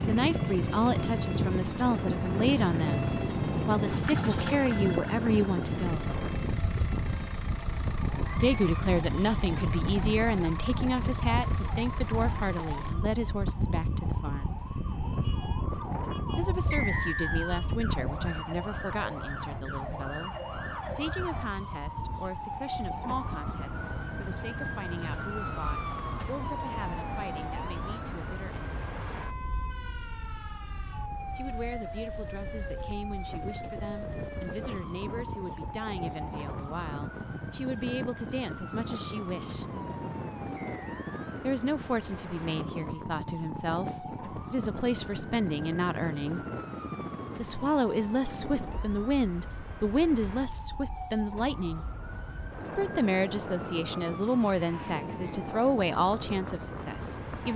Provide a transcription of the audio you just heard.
The knife frees all it touches from the spells that have been laid on them, while the stick will carry you wherever you want to go. Daegu declared that nothing could be easier, and then taking off his hat, he thanked the dwarf heartily, led his horses back to the farm. "Because of a service you did me last winter, which I have never forgotten," answered the little fellow. "Staging a contest, or a succession of small contests, for the sake of finding out who is boss, builds up a habit of fighting that may lead to a bitter end. She would wear the beautiful dresses that came when she wished for them, and visit her neighbors who would be dying of envy all the while. She would be able to dance as much as she wished. There is no fortune to be made here," he thought to himself. "It is a place for spending and not earning. The swallow is less swift than the wind is less swift than the lightning." For the marriage association is little more than sex is to throw away all chance of success,